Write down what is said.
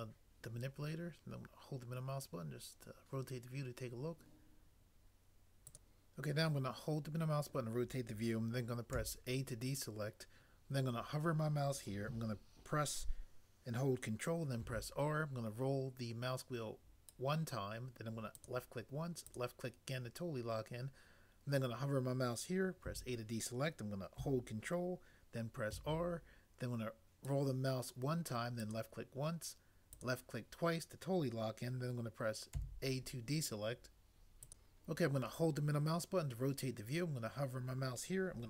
the manipulator. Hold the middle mouse button just to rotate the view to take a look. Okay, now I'm going to hold the middle mouse button to rotate the view. I'm then going to press A to deselect. I'm then going to hover my mouse here. I'm going to press and hold Control, then press R. I'm going to roll the mouse wheel one time. Then I'm going to left click once, left click again to totally lock in. I'm then going to hover my mouse here, press A to deselect. I'm going to hold Control, then press R. Then I'm going to roll the mouse one time, then left click once, left click twice to totally lock in. Then I'm going to press A to deselect. Okay, I'm going to hold the middle mouse button to rotate the view. I'm going to hover my mouse here. I'm going